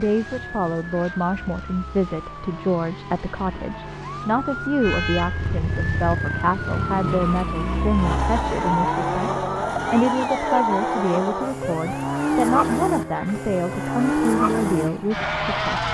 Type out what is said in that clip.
Days which followed Lord Marshmoreton's visit to George at the cottage, not a few of the occupants of Belpher Castle had their mettle sternly tested in this respect, and it was a pleasure to be able to record that not one of them failed to come through the ordeal with success.